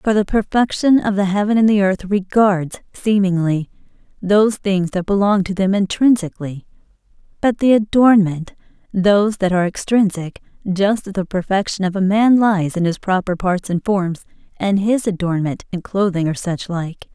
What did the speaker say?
For the perfection of the heaven and the earth regards, seemingly, those things that belong to them intrinsically, but the adornment, those that are extrinsic, just as the perfection of a man lies in his proper parts and forms, and his adornment and clothing are such like.